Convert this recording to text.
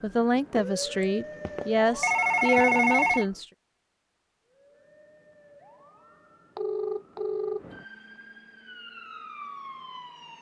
With the length of a street, yes, the air of a Milton street.